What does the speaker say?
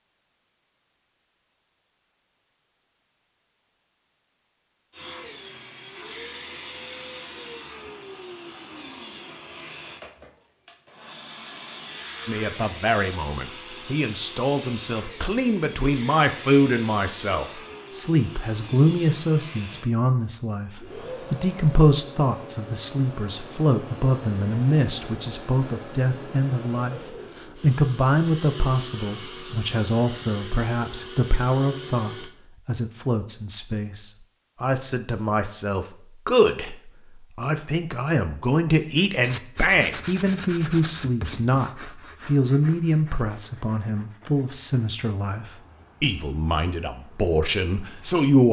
Me at the very moment. He installs himself clean between my food and myself. Sleep has gloomy associates beyond this life. The decomposed thoughts of the sleepers float above them in a mist which is both of death and of life, and combined with the possible, which has also, perhaps, the power of thought, as it floats in space. I said to myself, good! I think I am going to eat, and bang! Even he who sleeps not feels a medium press upon him, full of sinister life. Evil-minded abortion, so you